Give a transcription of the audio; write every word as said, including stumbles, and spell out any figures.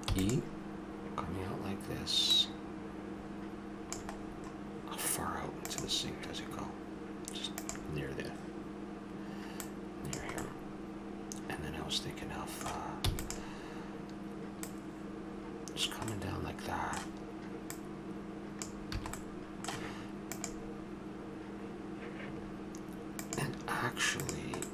E coming out like this. How far out into the sink does it go? Just near there. Near here. And then I was thinking of uh, just coming down like that. And actually